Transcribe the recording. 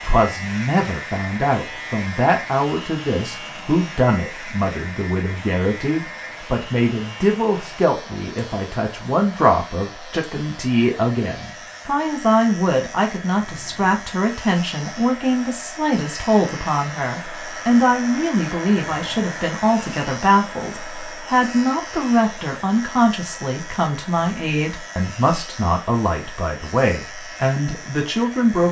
"'Twas never found out from that hour to this who done it," muttered the Widow Garrity, "but may the divil skelp me if I touch one drop of chicken tea again." Try as I would, I could not distract her attention or gain the slightest hold upon her, and I really believe I should have been altogether baffled had not the rector unconsciously come to my aid. And must not alight by the way. And the children broke